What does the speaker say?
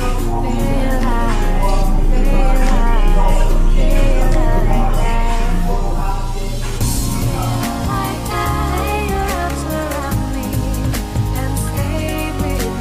(no speech)